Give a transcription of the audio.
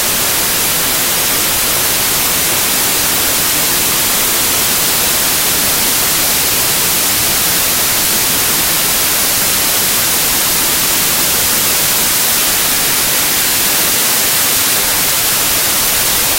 (no speech)